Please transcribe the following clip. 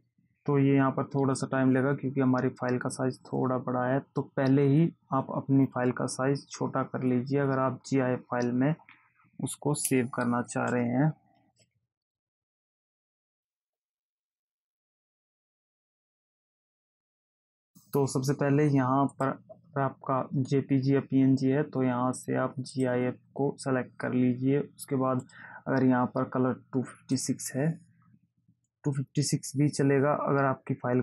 तो ये यहाँ पर थोड़ा सा टाइम लगेगा क्योंकि हमारी फ़ाइल का साइज़ थोड़ा बड़ा है। तो पहले ही आप अपनी फ़ाइल का साइज़ छोटा कर लीजिए अगर आप GIF फाइल में उसको सेव करना चाह रहे हैं। तो सबसे पहले यहाँ पर आपका JPG या PNG है तो यहाँ से आप GIF को सेलेक्ट कर लीजिए। उसके बाद अगर यहाँ पर कलर 256 है 256 भी चलेगा अगर आपकी फ़ाइल